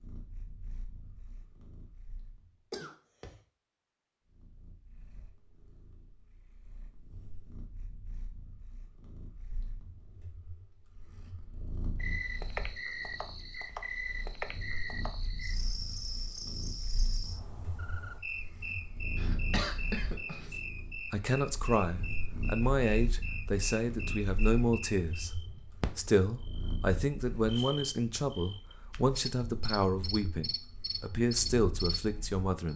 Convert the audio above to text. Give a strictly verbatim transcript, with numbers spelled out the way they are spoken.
I cannot cry. At my age, they say that we have no more tears. Still, I think that when one is in trouble, one should have the power of weeping. Appears still to afflict your mother-in-law.